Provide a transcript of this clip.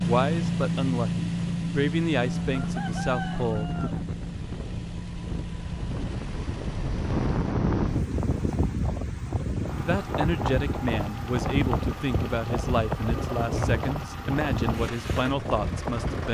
Wise but unlucky, braving the ice banks of the South Pole. That energetic man was able to think about his life in its last seconds. Imagine what his final thoughts must have been.